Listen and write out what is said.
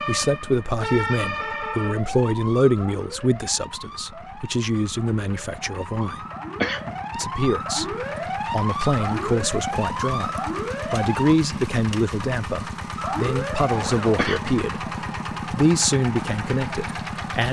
We slept with a party of men who were employed in loading mules with this substance, which is used in the manufacture of wine. Its appearance. On the plain, the course was quite dry. By degrees, it became a little damper. Then puddles of water appeared. These soon became connected,